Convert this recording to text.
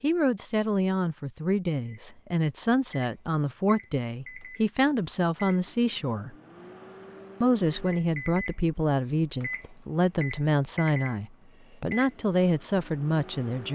He rode steadily on for 3 days, and at sunset on the 4th day, he found himself on the seashore. Moses, when he had brought the people out of Egypt, led them to Mount Sinai, but not till they had suffered much in their journey.